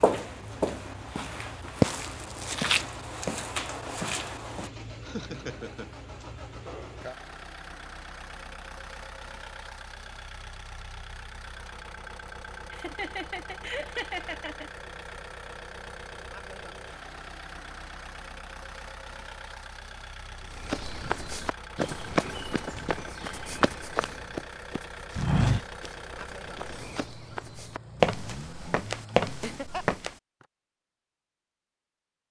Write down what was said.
(no speech)